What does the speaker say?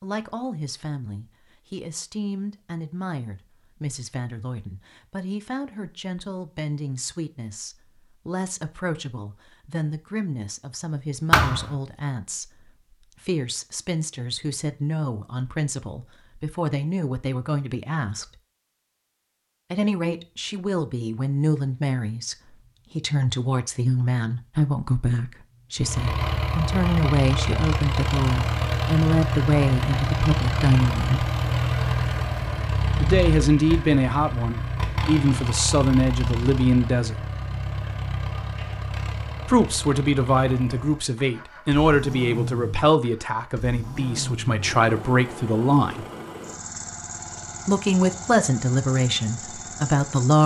Like all his family, he esteemed and admired Mrs. van der Luyden, but he found her gentle, bending sweetness less approachable than the grimness of some of his mother's old aunts, fierce spinsters who said no on principle before they knew what they were going to be asked. At any rate, she will be when Newland marries. He turned towards the young man. "I won't go back," she said, and turning away, she opened the door and led the way into the public dining room. The day has indeed been a hot one, even for the southern edge of the Libyan desert. Troops were to be divided into groups of 8 in order to be able to repel the attack of any beast which might try to break through the line. Looking with pleasant deliberation about the large